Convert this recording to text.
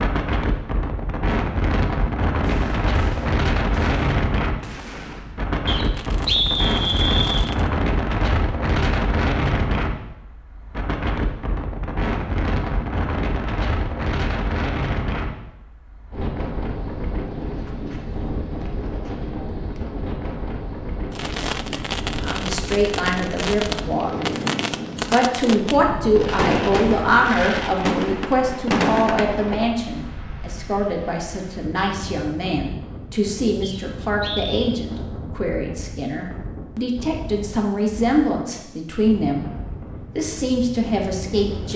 Straight line with the rear quad. But to what do I owe the honor of the request to call at the mansion, escorted by such a nice young man, to see Mr. Clark the agent? Queried Skinner. Detected some resemblance between them. This seems to have escaped